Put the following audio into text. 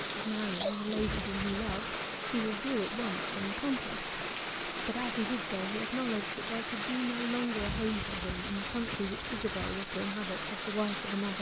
Now, lazy than he was, he withdrew at once from the contest; but as he did so he acknowledged that there could be no longer a home for him in the country which Isabel was to inhabit as the wife of another.